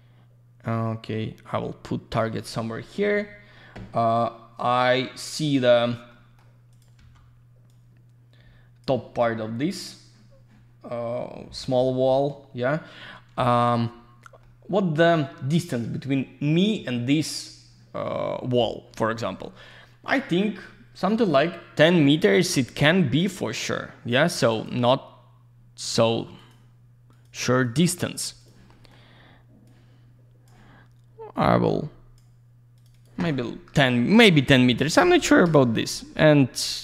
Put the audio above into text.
Okay, I will put target somewhere here. I see the top part of this small wall, yeah. What the distance between me and this wall, for example? I think something like 10 meters it can be for sure, yeah, so not so short distance. I will maybe 10 meters, I'm not sure about this, and